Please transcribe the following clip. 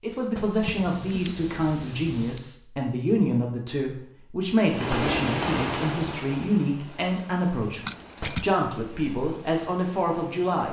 It was the possession of these two kinds of genius, and the union of the two, which made the position of Egypt in history unique and unapproachable. It jumped with people as on the 4th of July.